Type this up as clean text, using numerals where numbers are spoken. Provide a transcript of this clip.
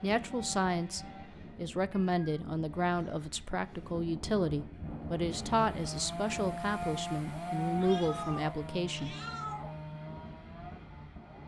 Natural science is recommended on the ground of its practical utility, but it is taught as a special accomplishment and removal from application.